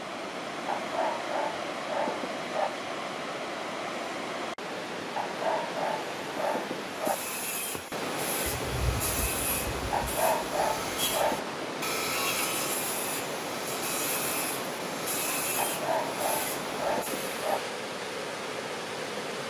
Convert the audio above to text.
(no speech)